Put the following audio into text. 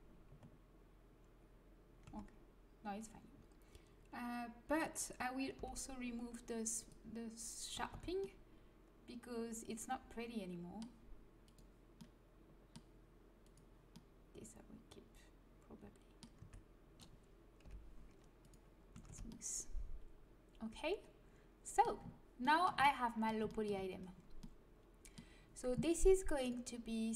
Okay, no, it's fine. But I will also remove the sharpening because it's not pretty anymore. This I will keep probably. Smooth. Okay, so now I have my low poly item. So this is going to be